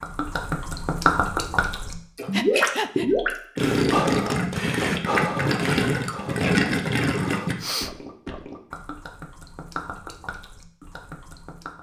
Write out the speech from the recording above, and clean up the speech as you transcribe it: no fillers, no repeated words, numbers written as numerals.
(no speech)